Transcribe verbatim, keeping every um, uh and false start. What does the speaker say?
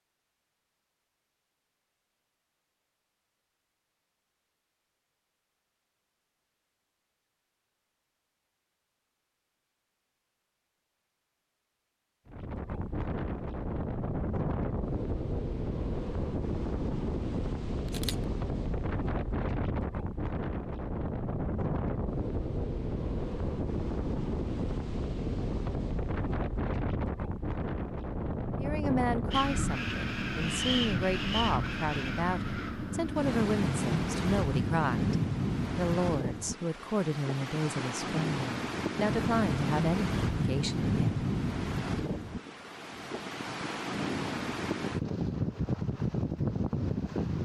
Hearing a man cry something and seeing a great mob crowding about him sent one of her women slaves to know what he cried. The lords, who had courted him in the days of his splendor, now declined to have any communication with him.